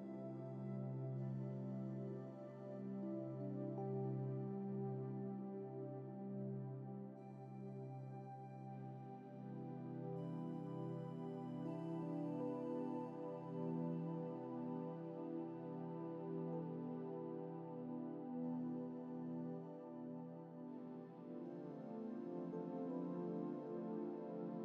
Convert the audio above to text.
(no speech)